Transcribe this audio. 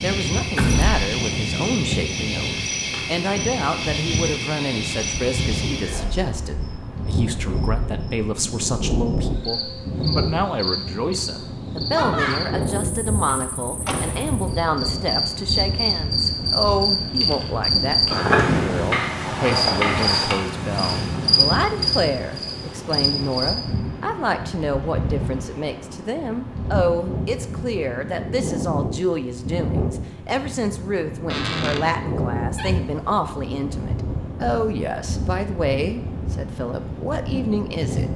There was nothing the matter with his own shapely nose, and I doubt that he would have run any such risk as Edith suggested. I used to regret that bailiffs were such low people, but now I rejoice in them. The bell ringer adjusted a monocle and ambled down the steps to shake hands. Oh, he won't like that kind of girl, hastily interposed Belle. Well, I declare, exclaimed Nora. I'd like to know what difference it makes to them. Oh, it's clear that this is all Julia's doings. Ever since Ruth went to her Latin class, they have been awfully intimate. Oh, yes. By the way, said Philip, what evening is it?